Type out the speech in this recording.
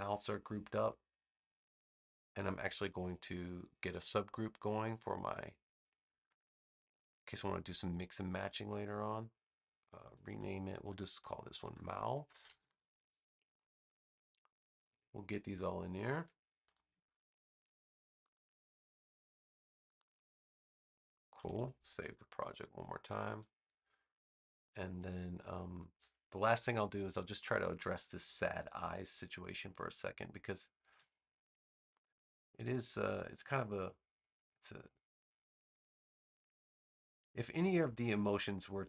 mouths are grouped up. And I'm actually going to get a subgroup going for my, in case I want to do some mix and matching later on. Rename it. We'll just call this one mouths. We'll get these all in there. Cool. Save the project one more time. And then the last thing I'll do is I'll just try to address this sad eyes situation for a second, because it is it's kind of a if any of the emotions were